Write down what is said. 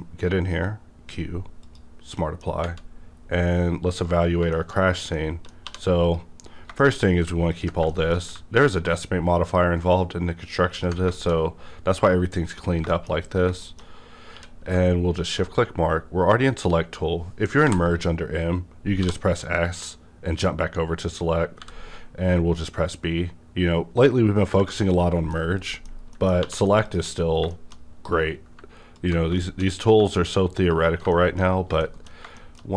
get in here, Q, smart apply, and let's evaluate our crash scene. So first thing is we want to keep all this. There's a decimate modifier involved in the construction of this, so that's why everything's cleaned up like this. And we'll just shift click mark. We're already in select tool. If you're in merge under M, you can just press S and jump back over to select, and we'll just press B. You know, lately we've been focusing a lot on merge, but select is still great. You know, these tools are so theoretical right now, but